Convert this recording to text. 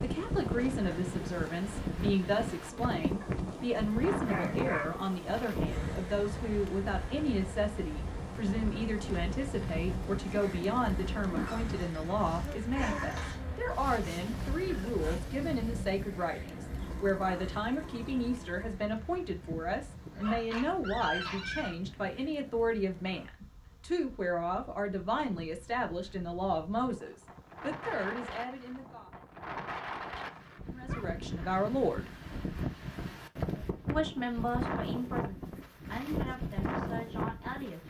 The Catholic reason of this observance being thus explained, the unreasonable error, on the other hand, of those who, without any necessity, presume either to anticipate or to go beyond the term appointed in the law, is manifest. There are, then, 3 rules given in the sacred writings, whereby the time of keeping Easter has been appointed for us, and may in no wise be changed by any authority of man, 2 whereof are divinely established in the law of Moses. The 3rd is added in the gospel, the resurrection of our Lord. Which members are important? I have them Sir John Eliot,